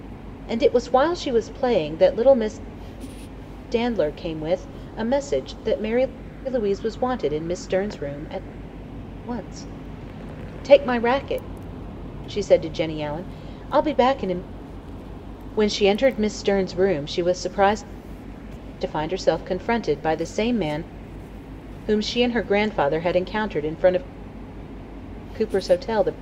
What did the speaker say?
And it was while she was playing that little Miss Dandler came with a message that Mary Louise was wanted in Miss Stern's room at once. "Take my racket," she said to Jenny Allen. "I'll be back in a..." When she entered Miss Stern's room she was surprised to find herself confronted by the same man whom she and her grandfather had encountered in front of Cooper's Hotel the